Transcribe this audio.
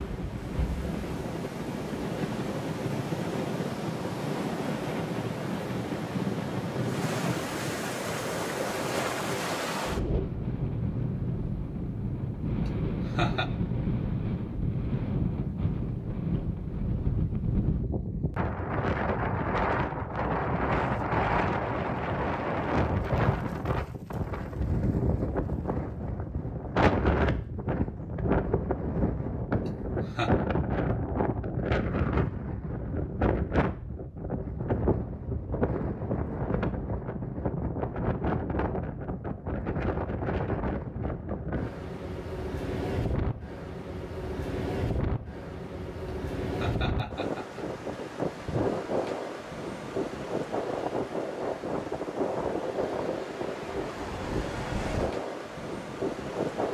(no speech)